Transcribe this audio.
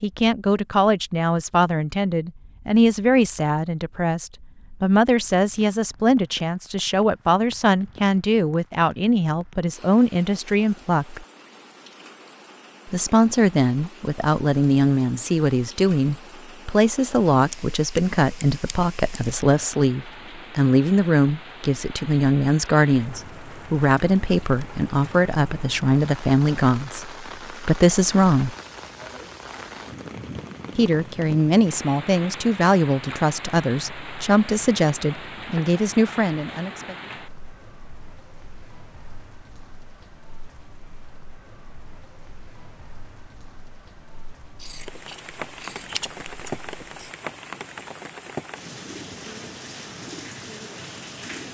He can't go to college now as father intended, and he is very sad and depressed. But mother says he has a splendid chance to show what father's son can do without any help but his own industry and pluck." The sponsor then, without letting the young man see what he is doing, places the lock which has been cut into the pocket of his left sleeve, and leaving the room, gives it to the young man's guardians, who wrap it in paper and offer it up at the shrine of the family gods. But this is wrong. Peter, carrying many small things too valuable to trust to others, jumped as suggested and gave his new friend an unexpected.